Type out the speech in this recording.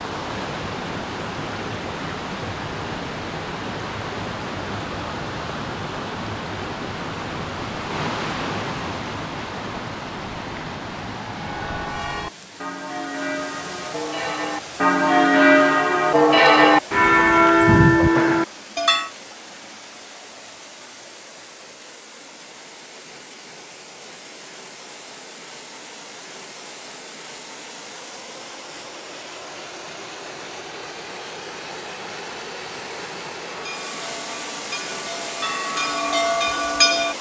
(no speech)